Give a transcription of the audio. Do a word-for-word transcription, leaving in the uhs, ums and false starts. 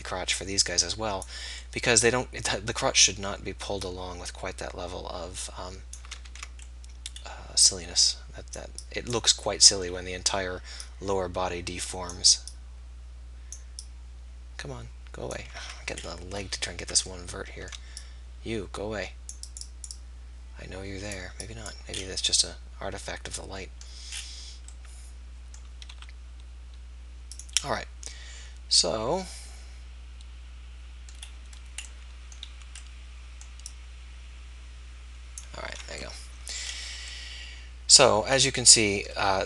crotch for these guys as well, because they don't, it, the crotch should not be pulled along with quite that level of um, uh, silliness. That, that it looks quite silly when the entire lower body deforms. Come on, go away. I'm getting the leg to try and get this one vert here. You, go away. I know you're there. Maybe not. Maybe that's just an artifact of the light. Alright, so alright, there you go. So as you can see, uh,